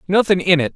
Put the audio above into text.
Nothing in it.